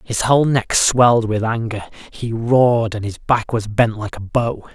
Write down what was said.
His whole neck swelled with anger. He roared and his back was bent like a bow.